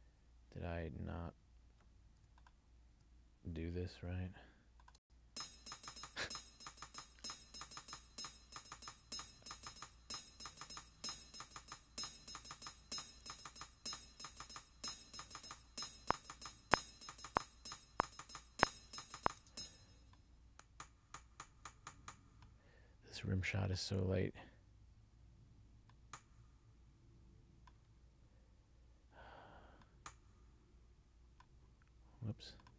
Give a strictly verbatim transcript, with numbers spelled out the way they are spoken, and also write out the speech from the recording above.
Did I not do this right? This rim shot is so late. Whoops.